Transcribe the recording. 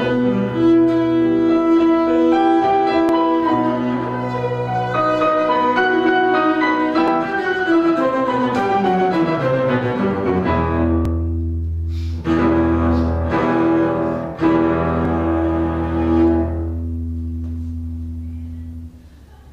(no speech)